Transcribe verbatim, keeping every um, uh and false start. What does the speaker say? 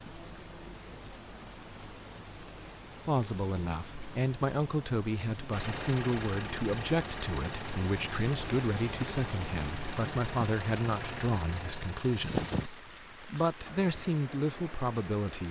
Plausible enough, and my Uncle Toby had but a single word to object to it, in which Trim stood ready to second him, but my father had not drawn his conclusion. But there seemed little probability